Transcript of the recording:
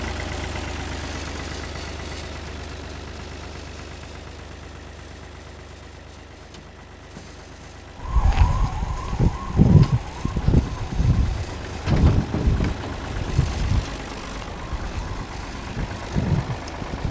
(no speech)